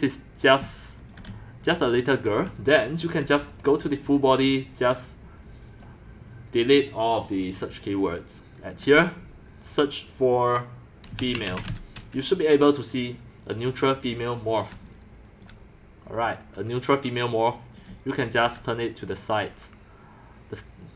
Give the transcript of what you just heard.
is just a little girl, then you can just go to the full body, just delete all of the search keywords, and here search for female. You should be able to see a neutral female morph. Alright, a neutral female morph. You can just turn it to the side.